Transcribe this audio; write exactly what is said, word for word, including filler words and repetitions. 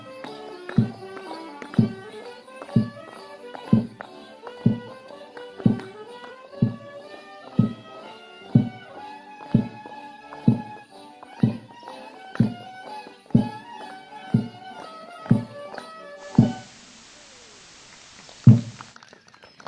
(no speech)